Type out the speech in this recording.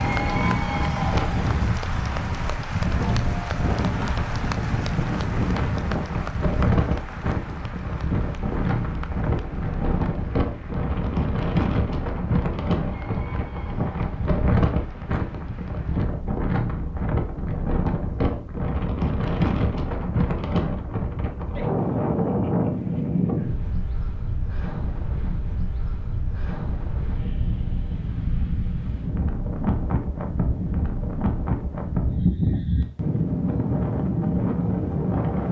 (no speech)